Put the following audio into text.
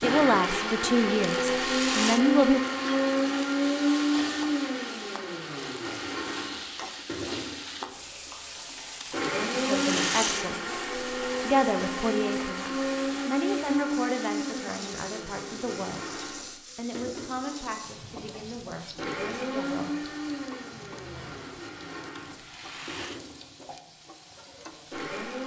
It will last for 2 years, and then you will be... Excellent. Together with 48 people. Many of them record events occurring in other parts of the world, and it was common practice to begin the work at the end of the world.